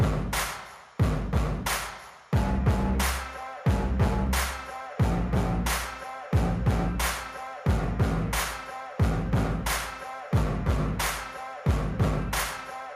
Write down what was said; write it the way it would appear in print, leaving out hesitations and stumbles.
(no speech)